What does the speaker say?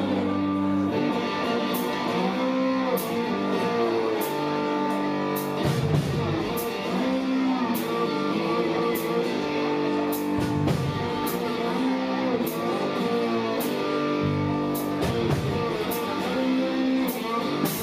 (no speech)